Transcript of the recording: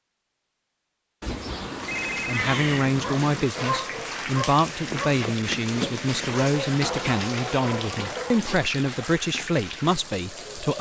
and having arranged all my business, embarked at the bathing machines with Mr. Rose and Mr. Canning, who dined with me. The impression of the British fleet must be to